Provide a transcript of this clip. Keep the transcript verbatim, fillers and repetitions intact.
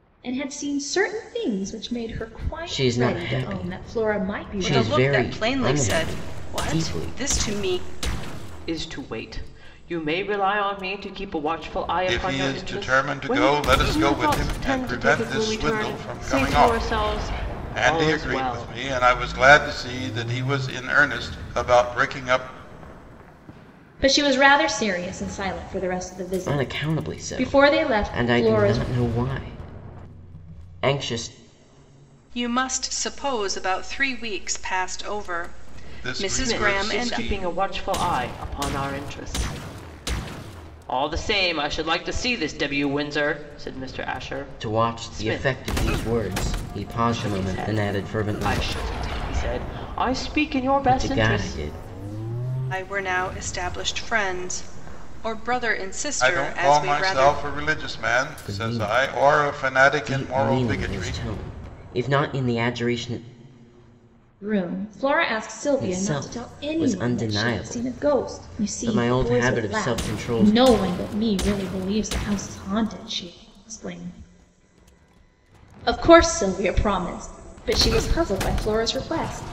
and had seen certain things which made her quite She's ready to own that Flora might be. She is very that plainly said, "What? Deeply. This to me is to wait. You may rely on me to keep a watchful eye if upon your interests. If he is determined to when go, let us go with him and prevent this swindle from coming off." Andy agreed well. with me, and I was glad to see that he was in earnest about breaking up. But she was rather serious and silent for the rest of the visit. Unaccountably so. Before they left, and I Flora's do not know why. Anxious. You must suppose about three weeks passed over. This Missus Graham and keeping a watchful eye upon our interests. All the same, I should like to see this W. Windsor, said Mister Asher. To watch the Smith. effect of these words, he paused a moment and added fervently. I shouldn't, he said. I speak in your best interest. I were now established friends, or brother and sister, as we rather... I don't call myself a religious man, the says meaning, I, or a fanatic in moral bigotry. Tone, if not in the adjuration... room, Flora asked Sylvia not to tell anyone that she had seen a ghost. You see, but my old habit of self-control... No one but me really believes the house is haunted, she explained. Of course Sylvia promised, but she was puzzled by Flora's request.